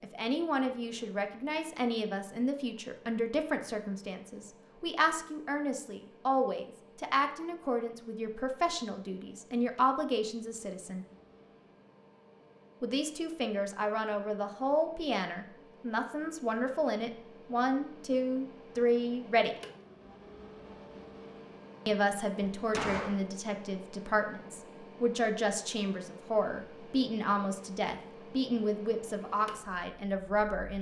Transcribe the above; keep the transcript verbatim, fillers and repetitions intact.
If any one of you should recognize any of us in the future under different circumstances, we ask you earnestly, always, to act in accordance with your professional duties and your obligations as citizen. With these two fingers, I run over the whole piano. Nothing's wonderful in it. One, two, three, ready. Many of us have been tortured in the detective departments, which are just chambers of horror, beaten almost to death, beaten with whips of oxhide and of rubber in